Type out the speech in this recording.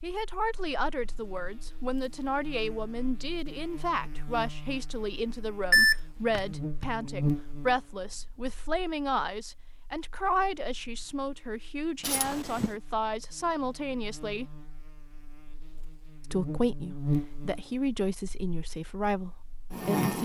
He had hardly uttered the words when the Thénardier woman did, in fact, rush hastily into the room, red, panting, breathless, with flaming eyes, and cried as she smote her huge hands on her thighs simultaneously, "To acquaint you that he rejoices in your safe arrival, and